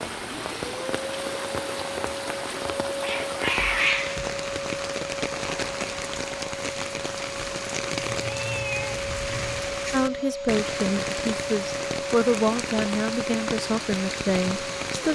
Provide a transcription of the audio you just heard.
Found his boat filled with pieces, for the water now began to soften with day.